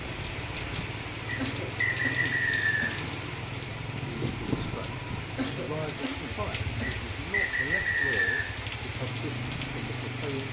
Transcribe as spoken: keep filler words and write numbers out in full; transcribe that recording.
Rise of the fire, which is not the less laws because this from the proposed